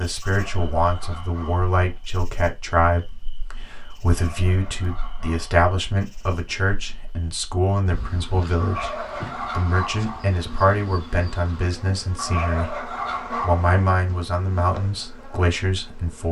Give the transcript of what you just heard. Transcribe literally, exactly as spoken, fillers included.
the spiritual wants of the warlike Chilkat tribe, with a view to the establishment of a church and school in their principal village. The merchant and his party were bent on business and scenery, while my mind was on the mountains, glaciers, and forests.